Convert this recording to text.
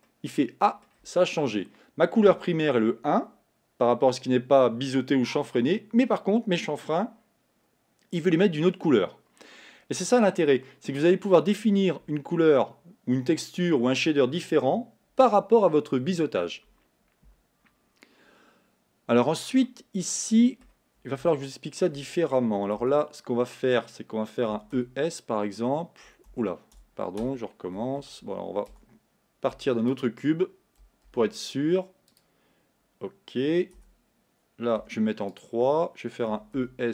il fait « Ah, ça a changé. Ma couleur primaire est le 1, par rapport à ce qui n'est pas biseauté ou chanfreiné, mais par contre, mes chanfreins, il veut les mettre d'une autre couleur. » Et c'est ça l'intérêt, c'est que vous allez pouvoir définir une couleur, ou une texture, ou un shader différent par rapport à votre biseautage. Alors ensuite, ici, il va falloir que je vous explique ça différemment. Alors là, ce qu'on va faire, c'est qu'on va faire un ES par exemple. Oula, pardon, je recommence. Bon, alors on va partir d'un autre cube pour être sûr. Ok. Là, je vais mettre en 3. Je vais faire un ES